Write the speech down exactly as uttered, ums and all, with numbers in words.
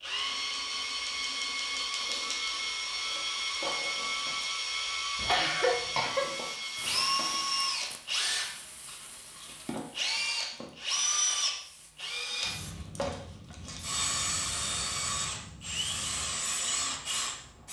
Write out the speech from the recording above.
(no speech)